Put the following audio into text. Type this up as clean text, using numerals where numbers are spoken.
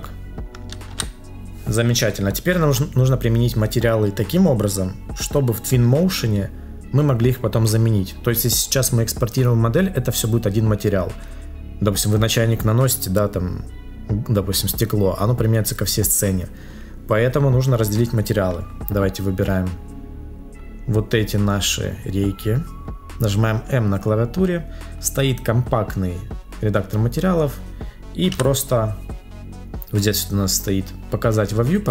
Замечательно. Теперь нужно применить материалы таким образом, чтобы в Twinmotion мы могли их потом заменить. То есть, если сейчас мы экспортируем модель, это все будет один материал. Допустим, вы на чайник наносите, да, там, допустим, стекло, оно применяется ко всей сцене. Поэтому нужно разделить материалы. Давайте выбираем вот эти наши рейки. Нажимаем M на клавиатуре. Стоит компактный редактор материалов. И просто вот здесь у нас стоит показать во View.